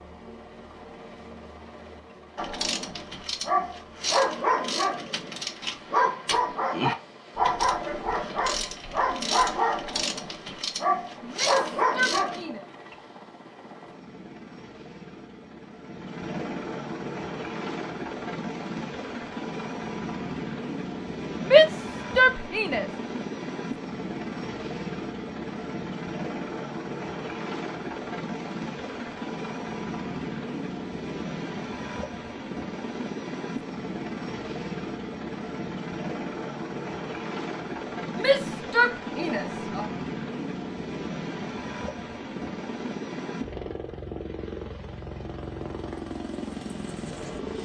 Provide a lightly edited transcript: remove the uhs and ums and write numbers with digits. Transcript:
(no speech)